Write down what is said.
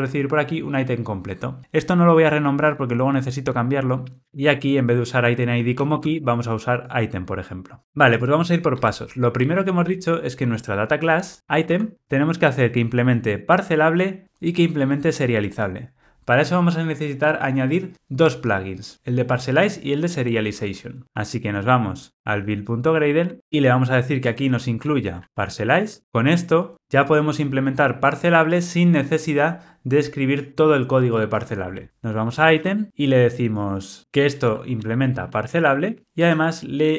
recibir por aquí un ítem completo. Esto no lo voy a renombrar porque luego necesito cambiarlo y aquí en vez de usar item ID como key vamos a usar item, por ejemplo. Vale, pues vamos a ir por pasos. Lo primero que hemos dicho es que en nuestra data class item tenemos que hacer que implemente parcelable y que implemente serializable. Para eso vamos a necesitar añadir dos plugins, el de Parcelize y el de Serialization. Así que nos vamos al build.gradle y le vamos a decir que aquí nos incluya Parcelize. Con esto ya podemos implementar parcelable sin necesidad de escribir todo el código de parcelable. Nos vamos a item y le decimos que esto implementa parcelable y además le